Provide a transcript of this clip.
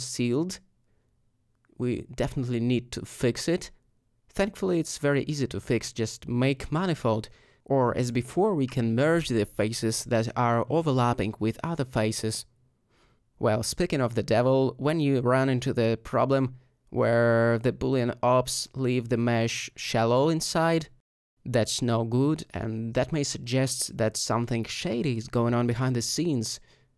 sealed. We definitely need to fix it. Thankfully, it's very easy to fix, just make manifold. Or as before, we can merge the faces that are overlapping with other faces. Well, speaking of the devil, when you run into the problem where the Boolean ops leave the mesh shallow inside, that's no good, and that may suggest that something shady is going on behind the scenes.